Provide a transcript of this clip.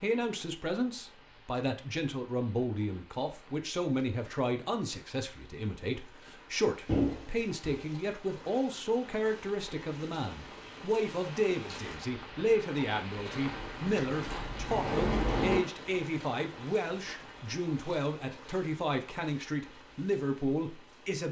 He announced his presence by that gentle Rumboldian cough which so many have tried unsuccessfully to imitate. Short, painstaking, yet withal so characteristic of the man. Wife of David Daisy, late of the Admiralty, miller, Tottenham, aged 85, Welsh, June 12 at 35 Canning Street, Liverpool, Isabella